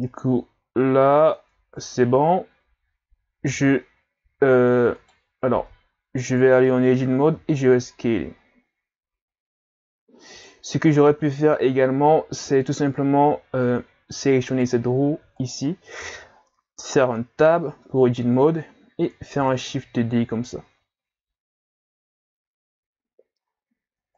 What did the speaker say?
Du coup, là, c'est bon. Alors, je vais aller en Edit Mode et je vais scaler. Ce que j'aurais pu faire également, c'est tout simplement sélectionner cette roue ici, faire un tab pour Edit Mode et faire un Shift D comme ça.